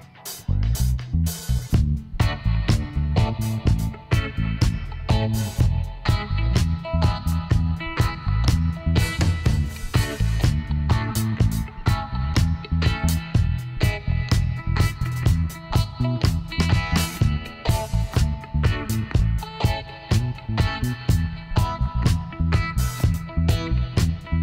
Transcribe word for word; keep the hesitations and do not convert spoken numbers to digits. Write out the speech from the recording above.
(no speech)